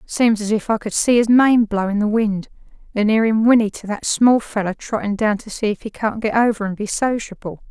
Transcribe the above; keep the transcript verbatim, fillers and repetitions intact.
Seems as if I could see his mane blow in the wind, and hear him whinny to that small fella trotting down to see if he can't get over and be sociable.